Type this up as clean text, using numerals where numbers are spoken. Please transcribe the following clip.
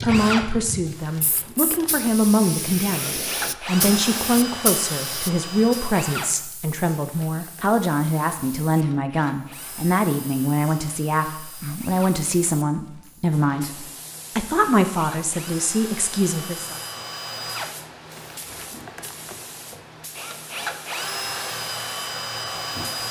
Hermione pursued them, looking for him among the condemned, and then she clung closer to his real presence and trembled more. Hallijohn had asked me to lend him my gun, and that evening when I went to see someone... Never mind. I thought my father, said Lucy, excusing herself.